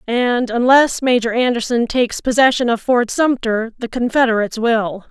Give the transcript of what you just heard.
and unless Major Anderson takes possession of Fort Sumter, the Confederates will.